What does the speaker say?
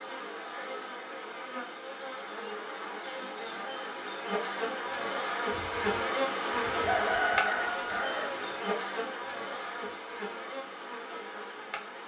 (no speech)